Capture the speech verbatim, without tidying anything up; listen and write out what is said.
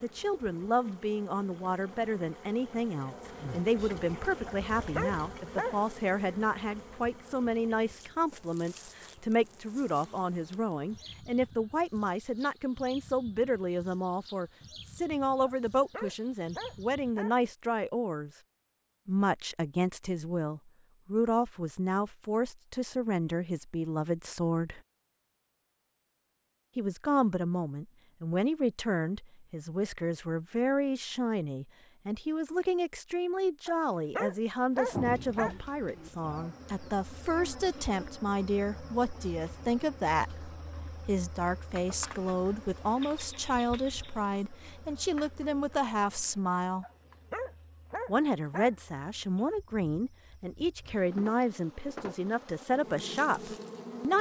The children loved being on the water better than anything else, and they would have been perfectly happy now if the false hare had not had quite so many nice compliments to make to Rudolph on his rowing, and if the white mice had not complained so bitterly of them all for sitting all over the boat cushions and wetting the nice dry oars. Much against his will, Rudolph was now forced to surrender his beloved sword. He was gone but a moment, and when he returned, his whiskers were very shiny, and he was looking extremely jolly as he hummed a snatch of a pirate song. At the first attempt, my dear, what do you think of that? His dark face glowed with almost childish pride, and she looked at him with a half smile. One had a red sash and one a green, and each carried knives and pistols enough to set up a shop.